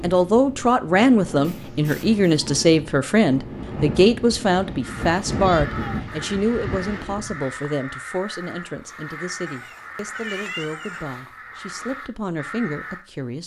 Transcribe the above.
and although Trot ran with them in her eagerness to save her friend, the gate was found to be fast barred, and she knew it was impossible for them to force an entrance into the city. Kissed the little girl goodbye. She slipped upon her finger a curious